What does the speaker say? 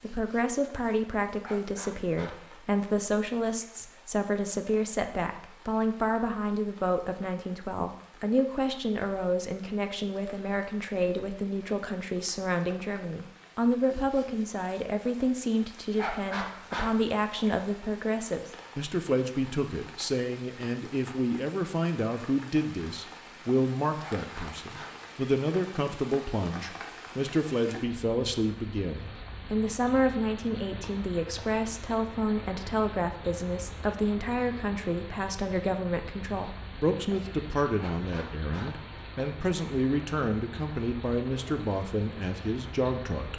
The Progressive Party practically disappeared, and the Socialists suffered a severe setback, falling far behind the vote of 1912. A new question arose in connection with American trade with the neutral countries surrounding Germany. On the Republican side, everything seemed to depend upon the action of the Progressives. Mr. Fledgeby took it, saying, "And if we ever find out who did this, we'll mark that person." With another comfortable plunge, Mr. Fledgeby fell asleep again. In the summer of 1918, the express, telephone, and telegraph business of the entire country passed under government control. Rokesmith departed on that errand, and presently returned accompanied by Mr. Boffin at his jog-trot.